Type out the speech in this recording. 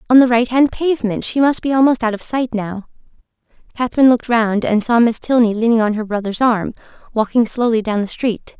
On the right-hand pavement. She must be almost out of sight now. Catherine looked round and saw Miss Tilney leaning on her brother's arm, walking slowly down the street.